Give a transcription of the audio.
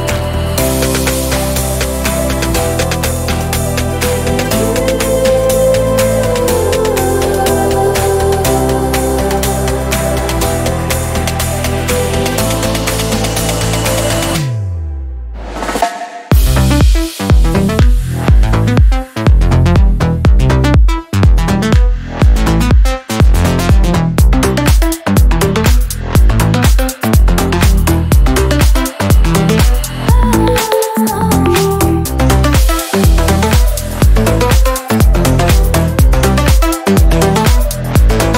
(no speech)